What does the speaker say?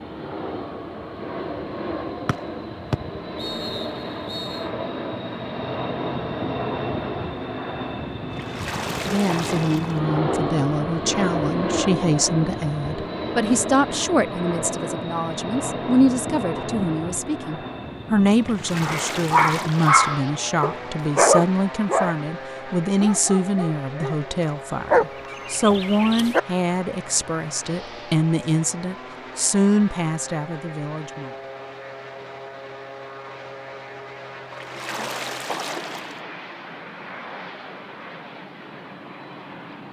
Anthony longed for Bella a challenge, she hastened to add. But he stopped short in the midst of his acknowledgments when he discovered to whom he was speaking. Her neighbors understood that it must have been a shock to be suddenly confronted with any souvenir of the hotel fire. So one had expressed it, and the incident soon passed out of the village mind.